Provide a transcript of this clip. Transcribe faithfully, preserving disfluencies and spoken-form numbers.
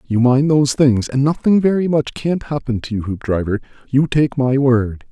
You mind those things, and nothing very much can't happen to you, Hoopdriver. You take my word.